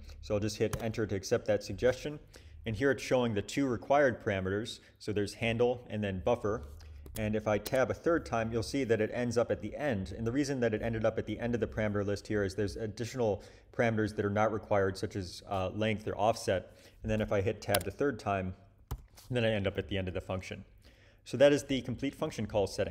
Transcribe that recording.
So I'll just hit enter to accept that suggestion. And here it's showing the 2 required parameters. So there's handle and then buffer. And if I tab a third time, you'll see that it ends up at the end. And the reason that it ended up at the end of the parameter list here is there's additional parameters that are not required, such as length or offset. And then if I hit tab the third time, then I end up at the end of the function. So that is the complete function call setting.